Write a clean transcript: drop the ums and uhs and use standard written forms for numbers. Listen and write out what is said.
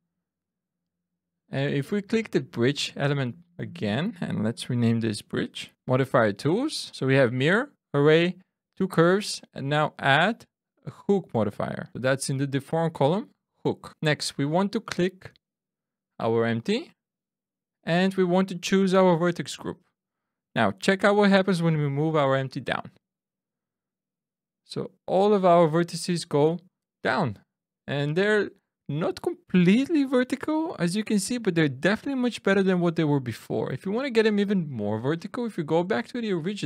If we click the bridge element again, and let's rename this bridge, modifier tools. So we have mirror, array, 2 curves, and now add a hook modifier. So that's in the deform column, hook. Next, we want to click our empty, and we want to choose our vertex group. Now check out what happens when we move our empty down. So all of our vertices go down, and they're not completely vertical, as you can see, but they're definitely much better than what they were before. If you want to get them even more vertical, if you go back to the original